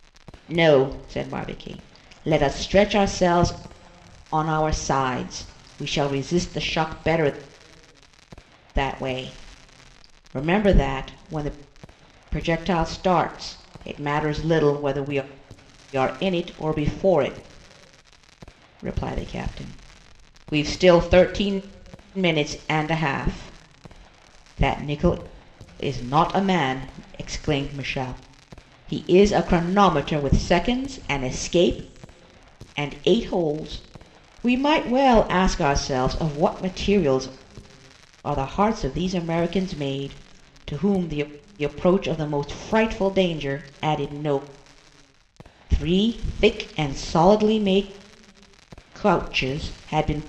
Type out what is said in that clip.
"No," said Barbicane, "let us stretch ourselves on our sides. We shall resist the shock better that way. Remember that, when the projectile starts, it matters little whether we are in it or before it," replied the captain. "We've still 13 minutes and a half." "That Nicholl is not a man," exclaimed Michel. "He is a chronometer with seconds, an escape, and 8 holes. We might well ask ourselves of what materials are the hearts of these Americans made, to whom the approach of the most frightful danger added no 3 thick and solidly made couches had been